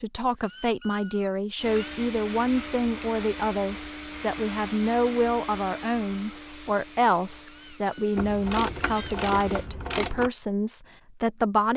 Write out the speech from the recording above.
To talk of fate, my dearie, shows either one thing or the other, that we have no will of our own, or else that we know not how to guide it. For persons that the body